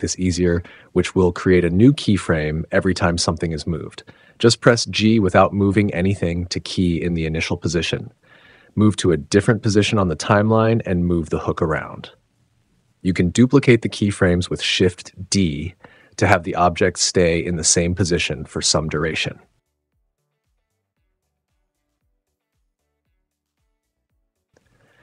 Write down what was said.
this easier, which will create a new keyframe every time something is moved. Just press G without moving anything to key in the initial position. Move to a different position on the timeline and move the hook around. You can duplicate the keyframes with Shift D to have the object stay in the same position for some duration.